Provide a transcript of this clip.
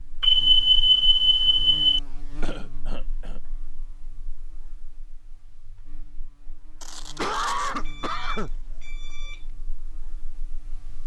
(no speech)